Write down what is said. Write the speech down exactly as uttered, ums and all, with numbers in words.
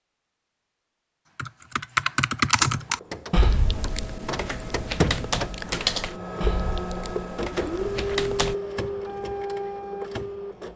(no speech)